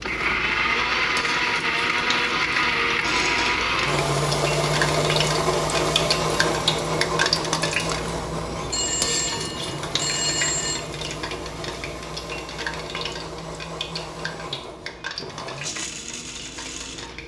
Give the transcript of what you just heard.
(no speech)